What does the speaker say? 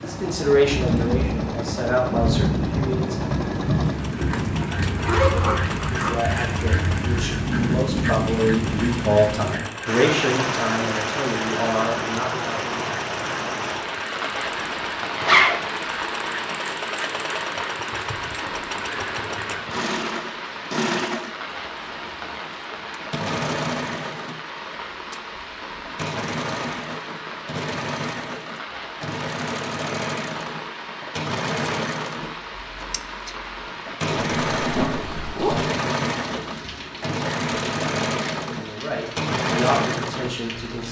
This consideration of duration as set out by certain periods that which most properly we call time. Duration, time, and eternity are not without meaning. To consider